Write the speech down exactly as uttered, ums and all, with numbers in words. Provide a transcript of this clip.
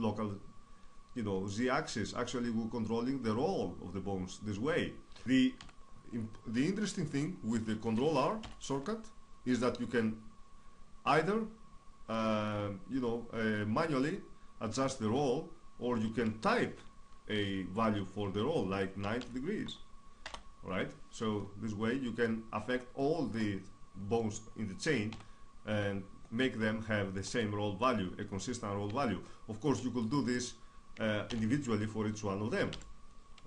local, you know, z-axis. Actually, we're controlling the roll of the bones this way. The the interesting thing with the Control R shortcut is that you can either, uh, you know, uh, manually adjust the roll, or you can type a value for the roll, like ninety degrees. Right? So this way you can affect all the bones in the chain and make them have the same roll value, a consistent roll value. Of course, you could do this uh, individually for each one of them.